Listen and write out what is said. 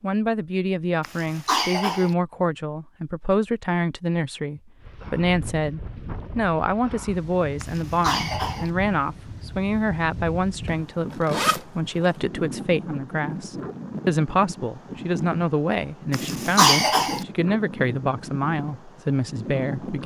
Won by the beauty of the offering, Daisy grew more cordial and proposed retiring to the nursery, but Nan said, "No, I want to see the boys and the barn," and ran off, swinging her hat by one string till it broke when she left it to its fate on the grass. "It is impossible. She does not know the way, and if she found it, she could never carry the box a mile," said Mrs. Bear,